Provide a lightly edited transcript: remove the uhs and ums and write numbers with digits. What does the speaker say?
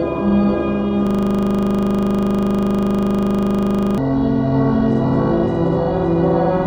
(no speech)